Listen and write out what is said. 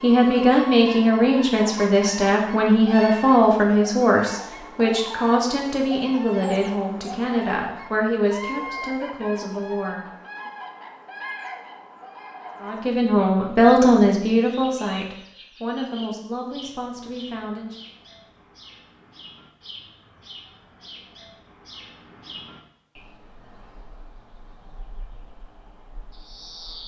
He had begun making arrangements for this step when he had a fall from his horse, which caused him to be invalided home to Canada, where he was kept till the close of the war. God-given home, built on this beautiful site, one of the most lovely spots to be found in